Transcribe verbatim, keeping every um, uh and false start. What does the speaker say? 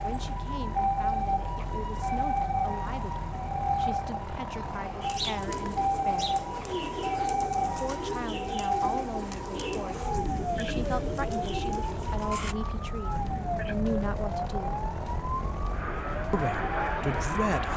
When she came and found that it, it was Snowdrop, alive again, she stood petrified with terror and despair. The poor child was now all alone in the great forest, and she felt frightened as she looked at all the leafy trees, and knew not what to do.